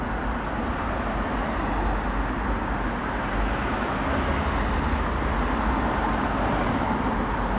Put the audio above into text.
(no speech)